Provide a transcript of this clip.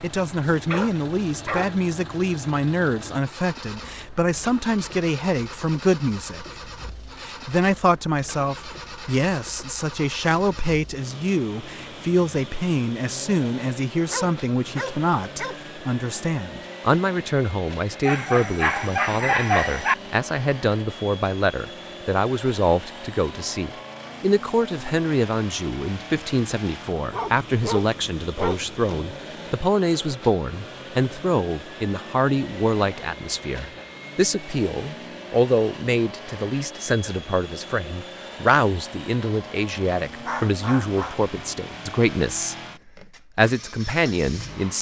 It doesn't hurt me in the least. Bad music leaves my nerves unaffected, but I sometimes get a headache from good music. Then I thought to myself, yes, such a shallow pate as you feels a pain as soon as he hears something which he cannot understand. On my return home, I stated verbally to my father and mother, as I had done before by letter, that I was resolved to go to sea. In the court of Henry of Anjou in 1574, after his election to the Polish throne, the Polonaise was born and throve in the hardy, warlike atmosphere. This appeal, although made to the least sensitive part of his frame, roused the indolent Asiatic from his usual torpid state to greatness. As its companion in